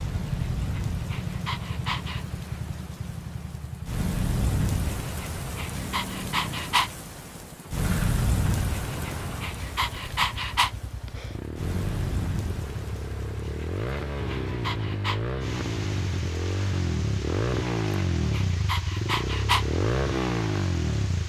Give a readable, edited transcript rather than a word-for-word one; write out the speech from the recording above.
(no speech)